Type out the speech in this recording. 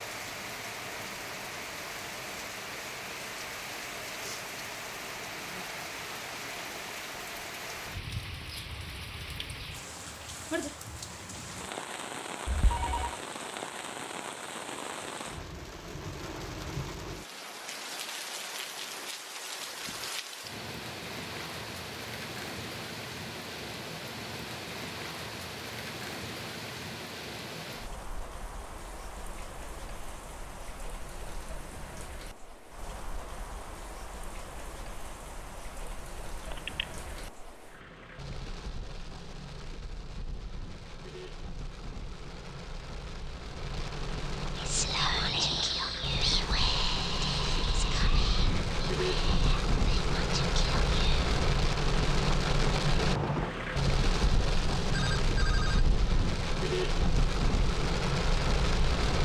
(no speech)